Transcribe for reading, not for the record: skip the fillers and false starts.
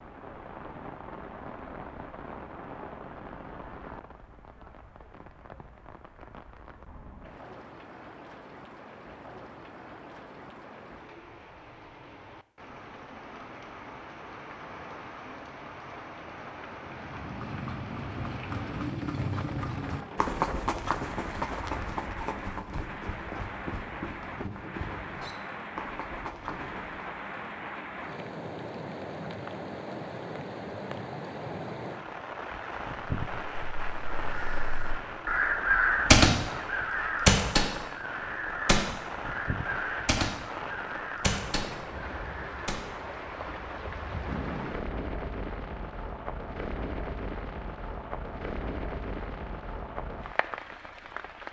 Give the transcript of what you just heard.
(no speech)